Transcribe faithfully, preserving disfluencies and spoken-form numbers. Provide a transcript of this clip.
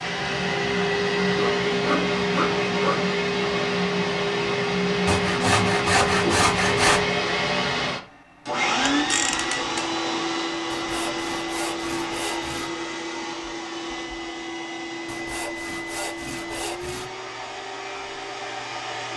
(no speech)